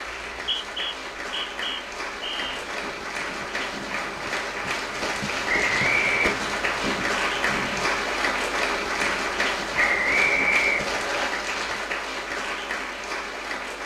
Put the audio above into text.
(no speech)